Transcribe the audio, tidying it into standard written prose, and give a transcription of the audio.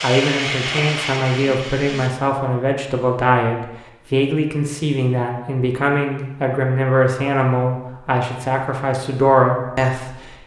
I even entertained some idea of putting myself on a vegetable diet, vaguely conceiving that, in becoming a graminivorous animal, I should sacrifice to Dora, death,